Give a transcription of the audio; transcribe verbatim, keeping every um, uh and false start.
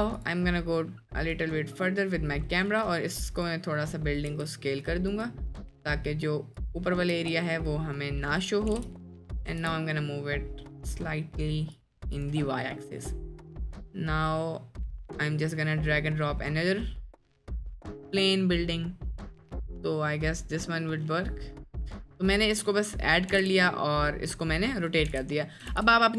I am gonna go a little bit further with my camera और इसको मैं थोड़ा सा बिल्डिंग को स्केल कर दूंगा ताकि जो ऊपर वाला एरिया है वो हमें ना शो हो। And now I am gonna move it slightly in the Y axis. Now I am just gonna drag and drop another plane building, तो I guess this one would work. तो मैंने इसको बस ऐड कर लिया और इसको मैंने रोटेट कर दिया। अब आप अपनी